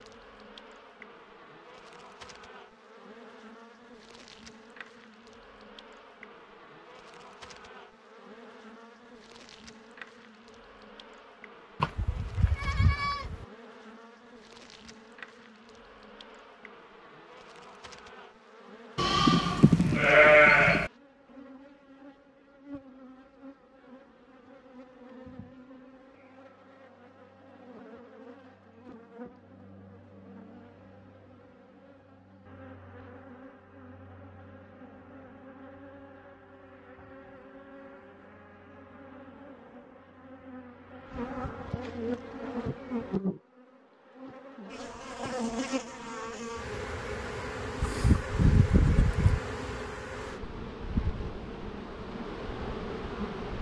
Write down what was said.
(no speech)